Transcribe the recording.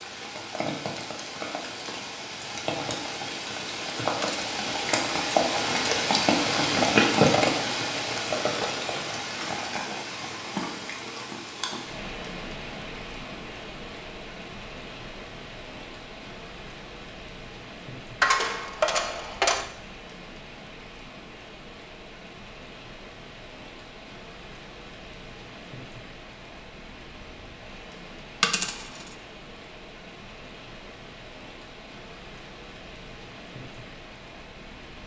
(no speech)